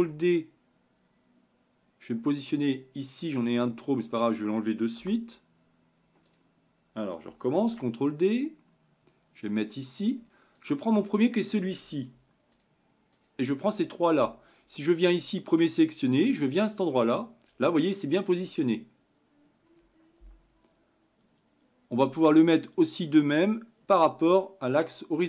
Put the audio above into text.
dé. Je vais me positionner ici, j'en ai un de trop, mais c'est pas grave, je vais l'enlever de suite. Alors, je recommence, CTRL D. Je vais me mettre ici. Je prends mon premier qui est celui-ci. Et je prends ces trois-là. Si je viens ici, premier sélectionné, je viens à cet endroit-là. Là, vous voyez, c'est bien positionné. On va pouvoir le mettre aussi de même par rapport à l'axe horizontal.